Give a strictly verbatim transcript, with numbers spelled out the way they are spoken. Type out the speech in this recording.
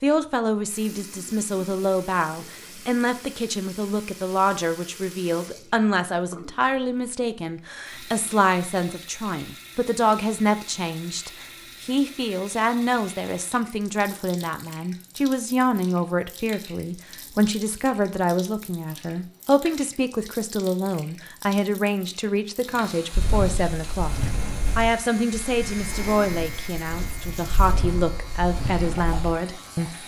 The old fellow received his dismissal with a low bow, and left the kitchen with a look at the lodger which revealed, unless I was entirely mistaken, a sly sense of triumph. But the dog has never changed. He feels and knows there is something dreadful in that man. She was yawning over it fearfully when she discovered that I was looking at her. Hoping to speak with Crystal alone, I had arranged to reach the cottage before seven o'clock. "I have something to say to Mister Roylake," he announced, with a haughty look at his landlord.